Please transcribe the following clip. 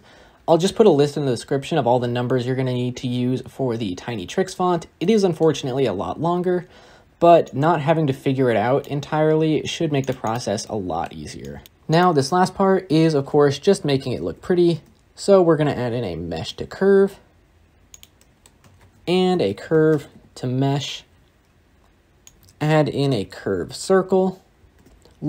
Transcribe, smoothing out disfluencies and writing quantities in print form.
I'll just put a list in the description of all the numbers you're going to need to use for the Tiny Tricks font. It is unfortunately a lot longer, but not having to figure it out entirely should make the process a lot easier. Now, this last part is, of course, just making it look pretty. So we're going to add in a mesh to curve and a curve to mesh. Add in a curve circle.